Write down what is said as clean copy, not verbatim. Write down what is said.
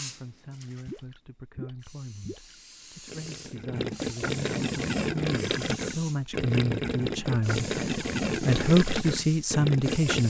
from some new effort to procure employment that raised his eyes to the window of the room he had so much commended to the child, and hoped to see some indication